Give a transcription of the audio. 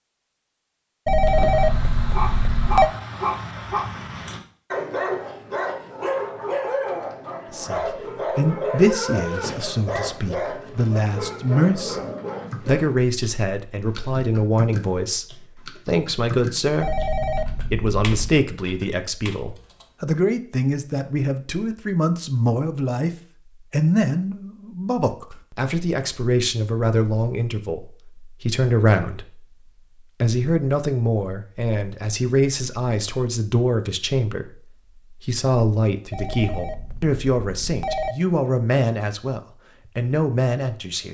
So, and this is, so to speak, the last mercy. Beggar raised his head and replied in a whining voice, "Thanks, my good sir." It was unmistakably the ex-beadle. The great thing is that we have 2 or 3 months more of life, and then Bobok. After the expiration of a rather long interval, he turned around. As he heard nothing more, and as he raised his eyes towards the door of his chamber, he saw a light through the keyhole. "If you're a saint, you are a man as well, and no man enters here